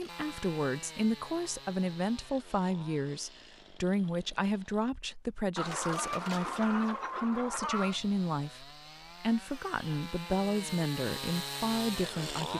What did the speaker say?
Afterwards, in the course of an eventful 5 years, during which I have dropped the prejudices of my former humble situation in life and forgotten the bellows mender in far different occupations,